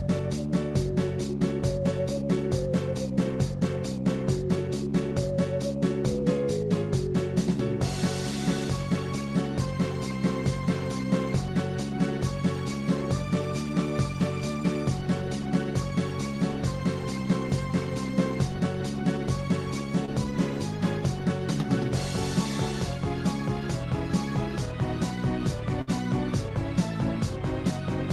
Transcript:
(no speech)